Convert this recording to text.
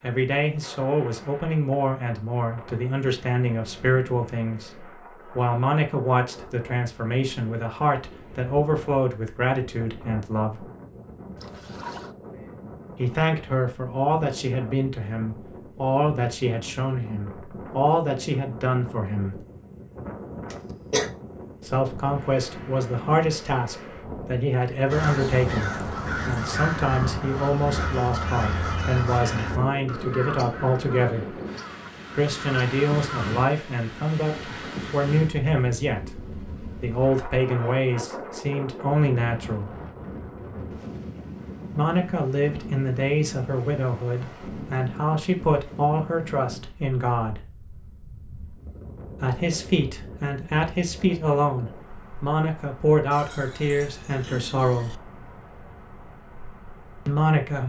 Every day his soul was opening more and more to the understanding of spiritual things, while Monica watched the transformation with a heart that overflowed with gratitude and love. He thanked her for all that she had been to him, all that she had shown him, all that she had done for him. Self-conquest was the hardest task that he had ever undertaken, and sometimes he almost lost heart and was inclined to give it up altogether. Christian ideals of life and conduct were new to him as yet. The old pagan ways seemed only natural. Monica lived in the days of her widowhood, and how she put all her trust in God. At his feet, and at his feet alone, Monica poured out her tears and her sorrow. Monica,